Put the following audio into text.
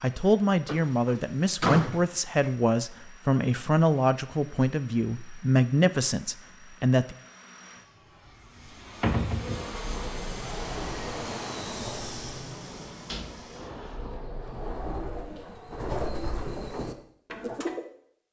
I told my dear mother that Miss Wentworth's head was, from a phrenological point of view, magnificent, and that